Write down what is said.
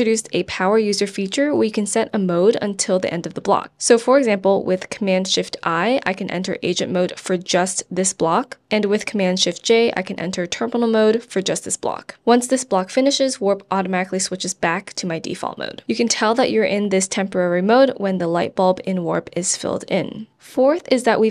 introduced a power user feature where you can set a mode until the end of the block. So for example, with Command-Shift-I, I can enter agent mode for just this block, and with Command-Shift-J, I can enter terminal mode for just this block. Once this block finishes, Warp automatically switches back to my default mode. You can tell that you're in this temporary mode when the light bulb in Warp is filled in. Fourth is that we've